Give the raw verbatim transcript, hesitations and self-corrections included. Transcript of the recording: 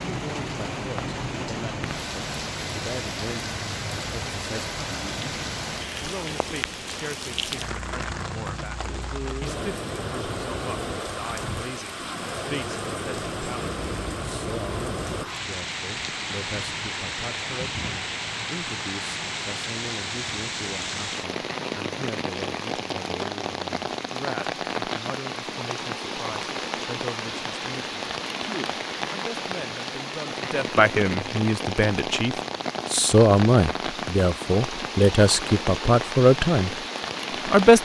Low in the fleet, scarcely seems to be more back. He's fifty to push himself up and die blazing. Fleets are testing power. So, low persecute my touch correction. Introduce the same energy into one action. And here the way into the way. Rat, with a muttering exclamation of surprise, bent over the chief's image. Our best men have been done to death by him. He is the bandit chief. So am I. Therefore, let us keep apart for a time. Our best